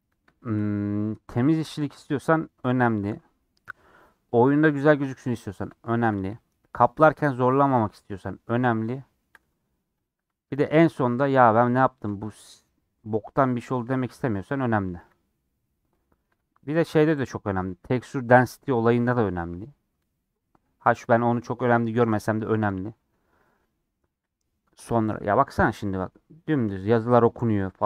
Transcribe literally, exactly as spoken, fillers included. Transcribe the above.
Hmm, temiz işçilik istiyorsan önemli. Oyunda güzel gözüksün istiyorsan önemli. Kaplarken zorlamamak istiyorsan önemli. Bir de en sonda ya ben ne yaptım bu boktan bir şey oldu demek istemiyorsan önemli. Bir de şeyde de çok önemli. Texture density olayında da önemli. Ha şu ben onu çok önemli görmesem de önemli. Sonra ya baksana şimdi bak dümdüz yazılar okunuyor falan.